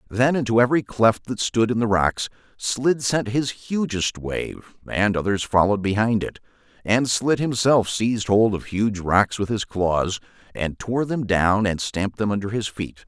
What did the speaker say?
Then into every cleft that stood in the rocks, Slid sent his hugest wave, and others followed behind it. And Slid himself seized hold of huge rocks with his claws, and tore them down and stamped them under his feet.